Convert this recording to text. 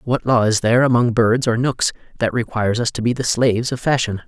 What law is there among birds or nooks that requires us to be the slaves of fashion?